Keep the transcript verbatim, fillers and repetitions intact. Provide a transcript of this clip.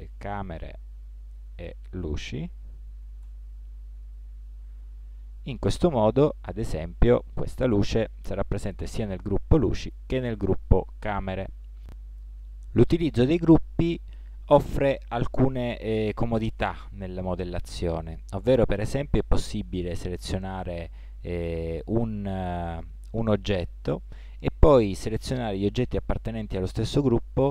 camere e luci. In questo modo, ad esempio, questa luce sarà presente sia nel gruppo luci che nel gruppo camere. L'utilizzo dei gruppi offre alcune eh, comodità nella modellazione, ovvero per esempio è possibile selezionare eh, un, uh, un oggetto e poi selezionare gli oggetti appartenenti allo stesso gruppo